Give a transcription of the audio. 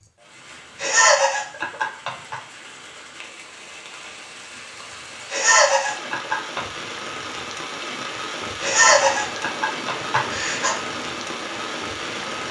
(no speech)